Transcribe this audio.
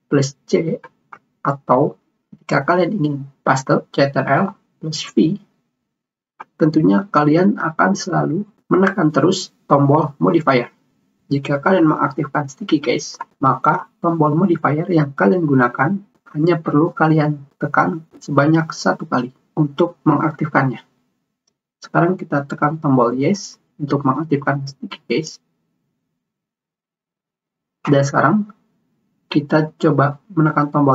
plus C, atau jika kalian ingin paste Ctrl plus V, tentunya kalian akan selalu menekan terus tombol modifier. Jika kalian mengaktifkan sticky case, maka tombol modifier yang kalian gunakan hanya perlu kalian tekan sebanyak 1 kali untuk mengaktifkannya. Sekarang kita tekan tombol yes untuk mengaktifkan sticky case. Dan sekarang kita coba menekan tombol